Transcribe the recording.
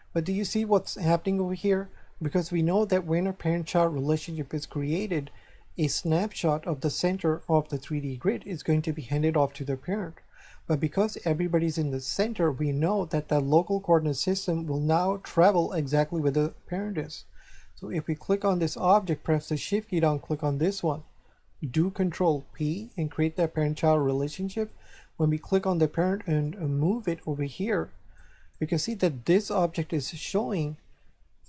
But do you see what's happening over here? Because we know that when a parent-child relationship is created, a snapshot of the center of the 3D grid is going to be handed off to the parent. But because everybody's in the center, we know that the local coordinate system will now travel exactly where the parent is. So if we click on this object, press the shift key down, click on this one, do Control P and create that parent-child relationship. When we click on the parent and move it over here, we can see that this object is showing